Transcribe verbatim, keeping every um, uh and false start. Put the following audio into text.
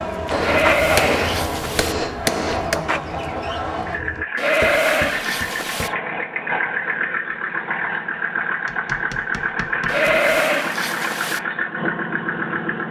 (no speech)